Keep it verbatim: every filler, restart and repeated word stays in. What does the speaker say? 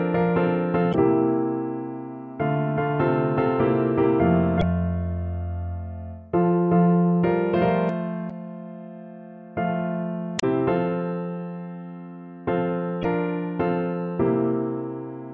(no speech)